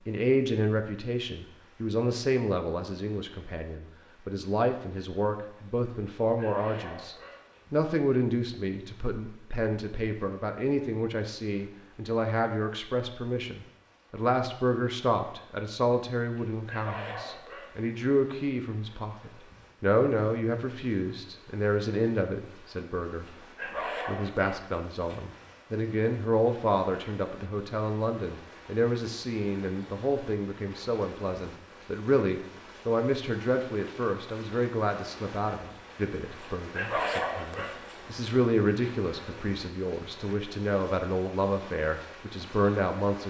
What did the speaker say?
In age and in reputation he was on the same level as his English companion, but his life and his work had both been far more arduous. Nothing would induce me to put pen to paper about anything which I see until I have your express permission. At last Burger stopped at a solitary wooden cowhouse, and he drew a key from his pocket. "No, no, you have refused, and there is an end of it," said Burger, with his basket on his arm. Then again her old father turned up at the hotel in London, and there was a scene, and the whole thing became so unpleasant, that really, though I missed her dreadfully at first, I was very glad to slip out of it. "Ribbit, Burger," said Henry, "this is really a ridiculous caprice of yours, to wish to know about an old love affair which has burned out months